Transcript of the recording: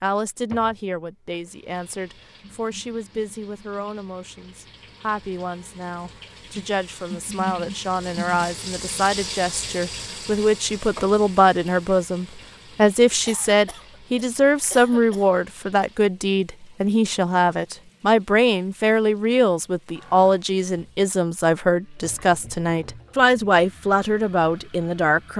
Alice did not hear what Daisy answered, for she was busy with her own emotions, happy ones now, to judge from the smile that shone in her eyes and the decided gesture with which she put the little bud in her bosom, as if she said, "He deserves some reward for that good deed, and he shall have it. My brain fairly reels with the ologies and isms I've heard discussed tonight." Fly's wife fluttered about in the dark,